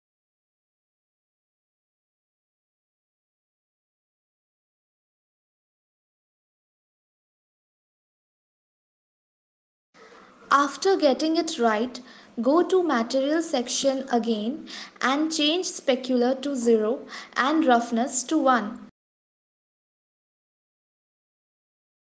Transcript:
After getting it right, go to material section again and change specular to 0 and roughness to 1.